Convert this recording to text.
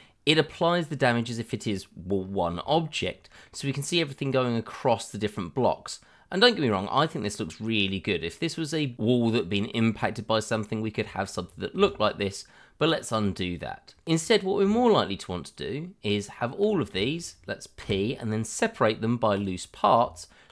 It applies the damage as if it is, well, one object, so we can see everything going across the different blocks. And don't get me wrong, I think this looks really good. If this was a wall that had been impacted by something, we could have something that looked like this, but let's undo that. Instead, what we're more likely to want to do is have all of these, let's P, and then separate them by loose parts,